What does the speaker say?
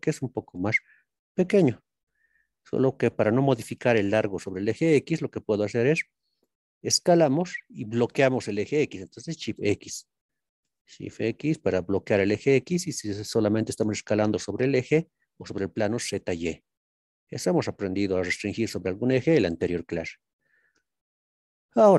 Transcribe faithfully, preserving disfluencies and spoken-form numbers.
que es un poco más pequeño. Solo que para no modificar el largo sobre el eje X, lo que puedo hacer es escalamos y bloqueamos el eje X. Entonces, Shift X. Shift X para bloquear el eje X, y si solamente estamos escalando sobre el eje o sobre el plano Z Y. Eso hemos aprendido a restringir sobre algún eje en la anterior clase. Ahora,